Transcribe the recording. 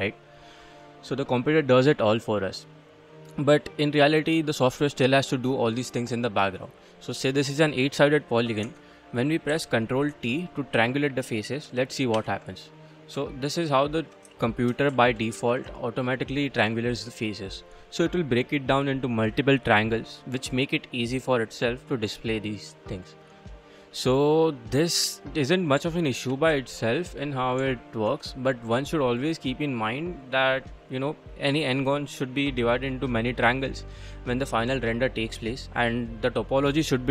right? So the computer does it all for us. But in reality, the software still has to do all these things in the background. So say this is an 8-sided polygon. When we press Ctrl T to triangulate the faces, let's see what happens. So this is how the computer by default automatically triangulates the faces. So it will break it down into multiple triangles, which make it easy for itself to display these things. So this isn't much of an issue by itself in how it works, but one should always keep in mind that, any n-gon should be divided into many triangles when the final render takes place, and the topology should be